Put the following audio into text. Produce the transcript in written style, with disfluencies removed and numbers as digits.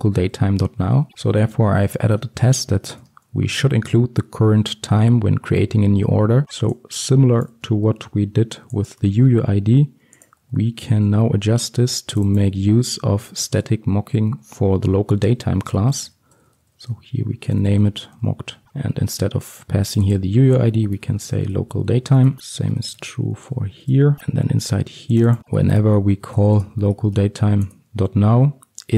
datetime.now. So therefore I've added a test that we should include the current time when creating a new order. So similar to what we did with the UUID, we can now adjust this to make use of static mocking for the local datetime class. So here we can name it mocked. And instead of passing here the UUID, we can say local datetime. Same is true for here. And then inside here, whenever we call local datetime.now,